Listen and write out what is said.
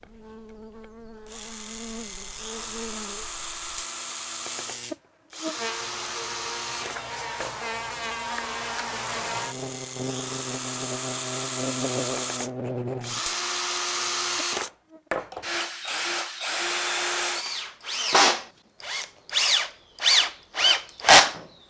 (no speech)